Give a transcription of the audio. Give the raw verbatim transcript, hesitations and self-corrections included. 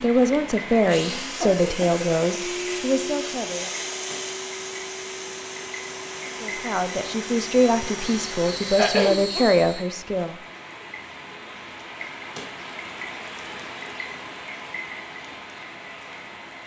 There was once a fairy, so the tale goes, who was so clever, so proud that she flew straight off to Peaceful to boast to Mother Carey of her skill.